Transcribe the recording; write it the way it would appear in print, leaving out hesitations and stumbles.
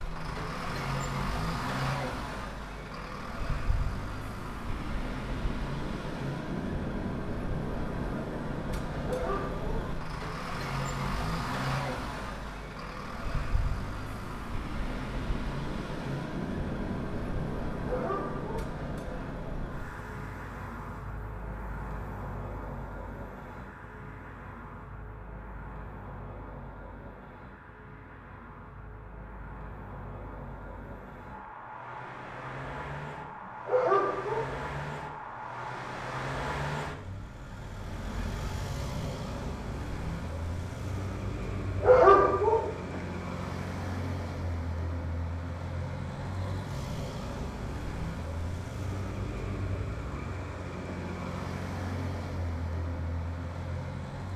(no speech)